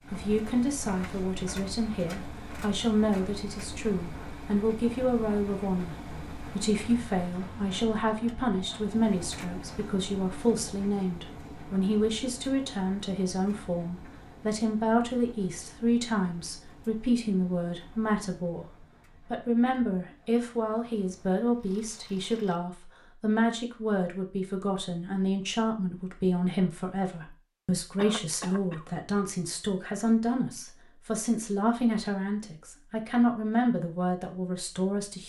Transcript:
If you can decipher what is written here, I shall know that it is true, and will give you a robe of honour. But if you fail, I shall have you punished with many strokes, because you are falsely named. When he wishes to return to his own form, let him bow to the east 3 times, repeating the word Matabor. But remember, if while he is bird or beast he should laugh, the magic word would be forgotten, and the enchantment would be on him forever. Most gracious lord, that dancing stork has undone us, for since laughing at our antics, I cannot remember the word that will restore us to